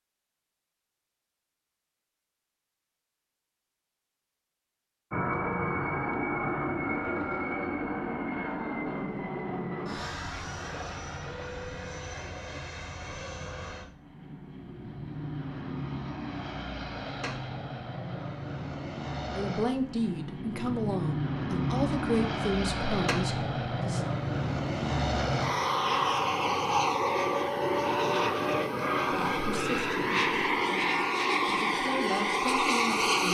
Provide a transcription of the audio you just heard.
A blank deed and come along, and all the great things promised. Persistence.